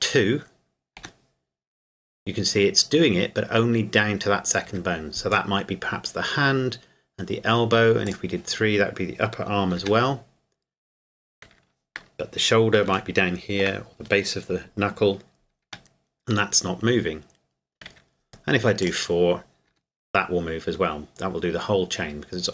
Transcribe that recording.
2, you can see it's doing it, but only down to that second bone. So that might be perhaps the hand and the elbow, and if we did 3, that would be the upper arm as well. But the shoulder might be down here, or the base of the knuckle, and that's not moving. And if I do 4, that will move as well. That will do the whole chain because it's